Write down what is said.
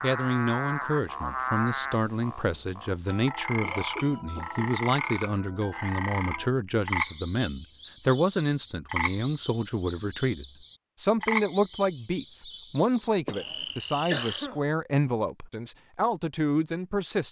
gathering no encouragement from this startling presage of the nature of the scrutiny he was likely to undergo from the more mature judgments of the men, there was an instant when the young soldier would have retreated. Something that looked like beef, one flake of it, the size of a square envelope, altitudes and persistence.